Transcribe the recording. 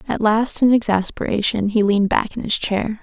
At last, in exasperation, he leaned back in his chair.